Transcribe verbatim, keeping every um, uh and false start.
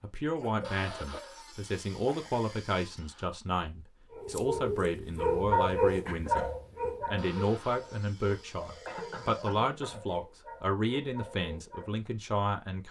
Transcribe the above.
A pure white bantam, possessing all the qualifications just named, is also bred in the Royal Aviary of Windsor and in Norfolk and in Berkshire, but the largest flocks are reared in the fens of Lincolnshire and